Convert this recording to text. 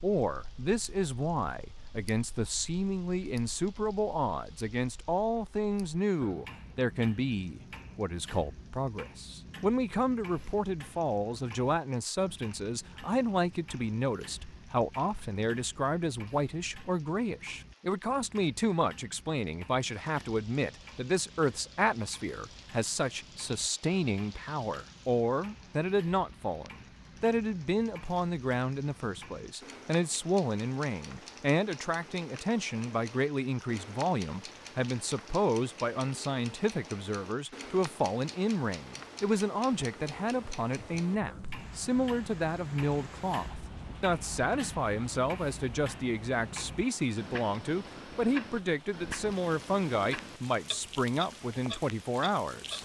Or, this is why, against the seemingly insuperable odds against all things new, there can be what is called progress. When we come to reported falls of gelatinous substances, I'd like it to be noticed how often they are described as whitish or grayish. It would cost me too much explaining if I should have to admit that this Earth's atmosphere has such sustaining power, or that it had not fallen, that it had been upon the ground in the first place, and had swollen in rain, and attracting attention by greatly increased volume, had been supposed by unscientific observers to have fallen in rain. It was an object that had upon it a nap, similar to that of milled cloth. Not satisfy himself as to just the exact species it belonged to, but he predicted that similar fungi might spring up within 24 hours.